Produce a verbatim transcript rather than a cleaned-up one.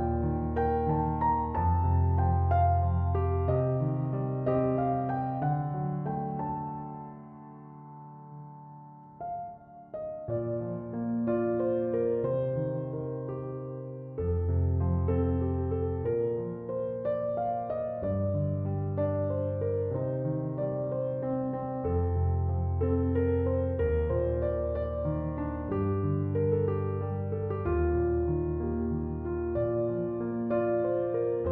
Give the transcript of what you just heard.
(no speech)